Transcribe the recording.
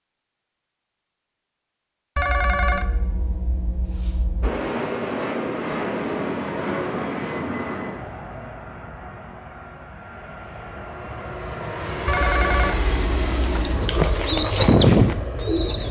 (no speech)